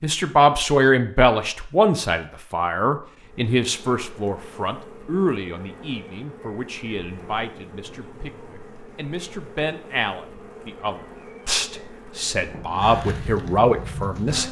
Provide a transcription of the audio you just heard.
Mr. Bob Sawyer embellished one side of the fire in his first-floor front early on the evening for which he had invited Mr. Pickwick and Mr. Ben Allen, the other. "Psst," said Bob with heroic firmness.